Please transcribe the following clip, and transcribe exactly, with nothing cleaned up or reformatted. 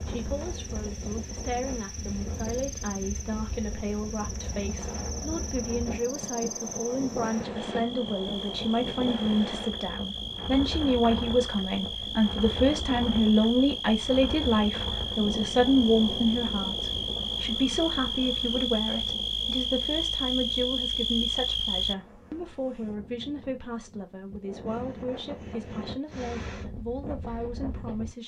She paused frozen, staring at them with dilate eyes, dark in a pale, rapt face. Lord Vivian drew aside the fallen branch of a slender willow that she might find room to sit down. Then she knew why he was coming, and for the first time in her lonely, isolated life, there was a sudden warmth in her heart. She'd be so happy if he would wear it. It is the first time a jewel has given me such pleasure. Before her a vision of her past lover, with his wild worship, his passionate love, of all the vows and promises